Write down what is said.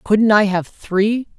Couldn't I have 3